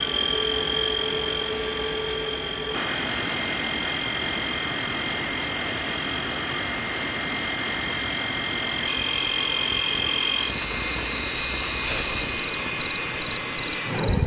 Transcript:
(no speech)